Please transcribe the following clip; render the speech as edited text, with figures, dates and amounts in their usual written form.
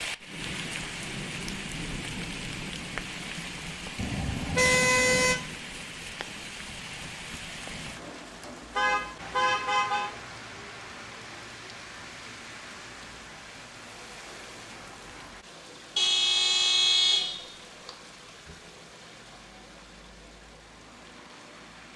(no speech)